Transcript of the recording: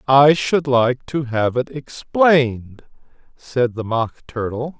"I should like to have it explained," said the Mock Turtle.